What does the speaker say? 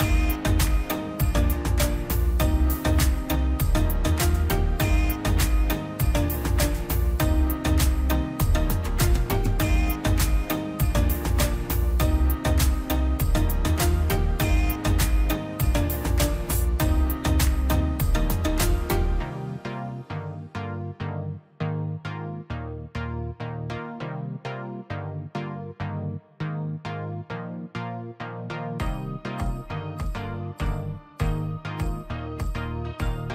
(no speech)